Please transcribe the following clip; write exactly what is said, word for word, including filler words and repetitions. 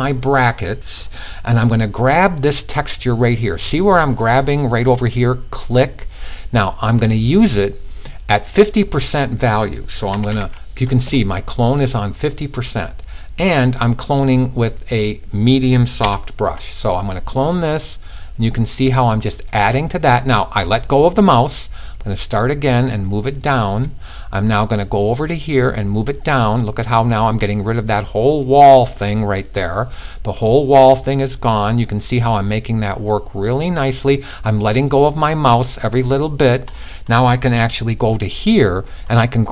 my brackets, and I'm going to grab this texture right here. See where I'm grabbing right over here? Click. Now I'm going to use it at fifty percent value. So I'm going to, you can see my clone is on fifty percent. And I'm cloning with a medium soft brush. So I'm going to clone this, and you can see how I'm just adding to that. Now I let go of the mouse. I'm going to start again and move it down. I'm now going to go over to here and move it down. Look at how now I'm getting rid of that whole wall thing right there. The whole wall thing is gone. You can see how I'm making that work really nicely. I'm letting go of my mouse every little bit. Now I can actually go to here and I can